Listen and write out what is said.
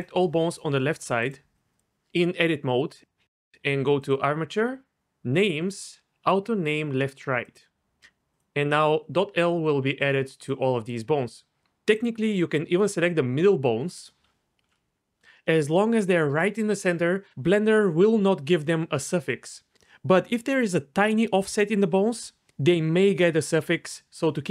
all bones on the left side in edit mode and go to armature, names, auto name left right. And now .L will be added to all of these bones. Technically, you can even select the middle bones. As long as they're right in the center, Blender will not give them a suffix. But if there is a tiny offset in the bones, they may get a suffix, so to keep